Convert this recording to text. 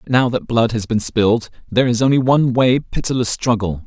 Now that blood has been spilled, there is only one way: pitiless struggle.